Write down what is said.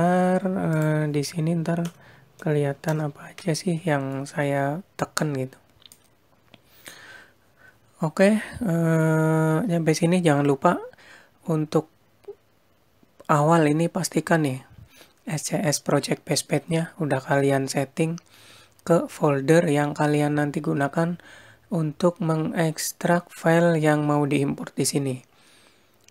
Di sini ntar kelihatan apa aja sih yang saya tekan gitu. Oke, sampai sini jangan lupa untuk awal ini pastikan nih SCS Project Basepad-nya udah kalian setting ke folder yang kalian nanti gunakan untuk mengekstrak file yang mau diimport di sini.